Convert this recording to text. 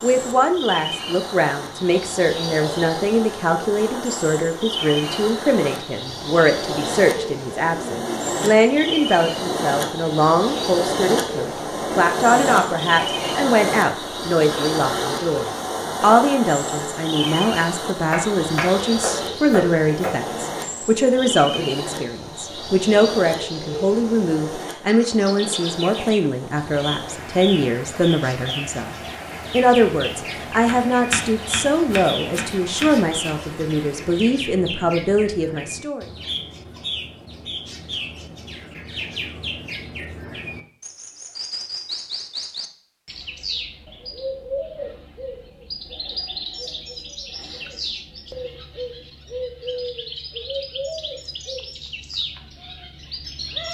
With one last look round to make certain there was nothing in the calculated disorder of his room to incriminate him, were it to be searched in his absence, Lanyard enveloped himself in a long, full-skirted coat, clapped on an opera hat, and went out, noisily locking the door. All the indulgence I need now ask for Basil is indulgence for literary defects, which are the result of inexperience, which no correction can wholly remove, and which no one sees more plainly after a lapse of 10 years than the writer himself. In other words, I have not stooped so low as to assure myself of the reader's belief in the probability of my story.